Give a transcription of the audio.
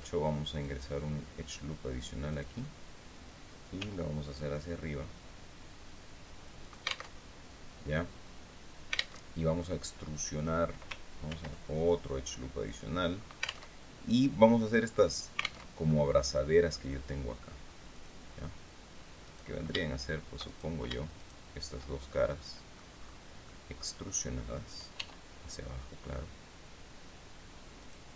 De hecho, vamos a ingresar un edge loop adicional aquí y lo vamos a hacer hacia arriba, ya, y vamos a extrusionar, vamos a hacer otro edge loop adicional y vamos a hacer estas como abrazaderas que yo tengo acá, ¿ya? Que vendrían a ser, pues supongo yo, estas dos caras extrusionadas hacia abajo, claro.